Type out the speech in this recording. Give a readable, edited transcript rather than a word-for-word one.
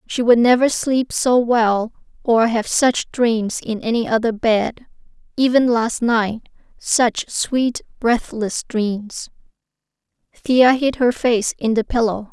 She would never sleep so well or have such dreams in any other bed. Even last night, such sweet, breathless dreams. Thea hid her face in the pillow.